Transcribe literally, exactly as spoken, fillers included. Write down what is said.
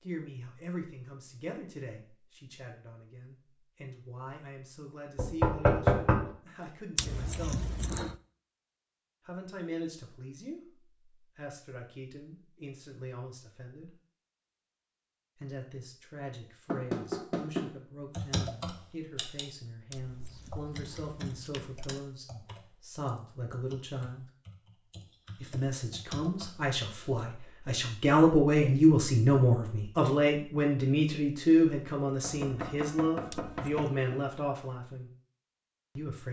Dear me, how everything comes together today, she chattered on again. And why I am so glad to see you, Alyosha, I couldn't say myself. Haven't I managed to please you? Asked Rakitin, instantly almost offended. And at this tragic phrase, Rushika broke down, hid her face in her hands, flung herself on the sofa pillows, and sobbed like a little child. If the message comes, I shall fly. I shall gallop away, and you will see no more of me. Of late, when Dmitri too had come on the scene with his love, the old man left off laughing. Are you afraid